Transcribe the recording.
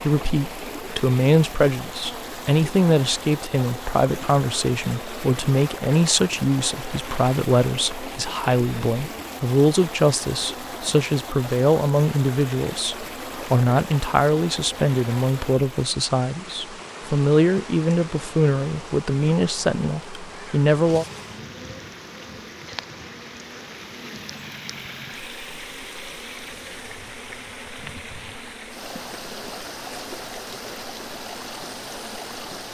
To repeat, to a man's prejudice, anything that escaped him in private conversation, or to make any such use of his private letters, is highly blamed. The rules of justice, such as prevail among individuals, are not entirely suspended among political societies. Familiar even to buffoonery with the meanest sentinel, he never lost.